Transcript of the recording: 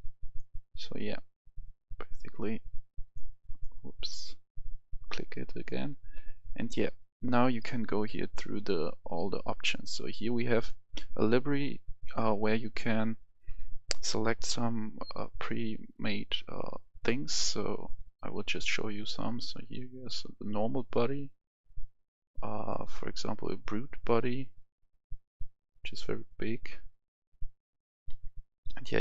So yeah, basically, whoops, click it again, and yeah, now you can go here through all the options. So here we have a library where you can select some pre-made things. So I will just show you some. So here is the normal body, for example a brute body, which is very big. And yeah,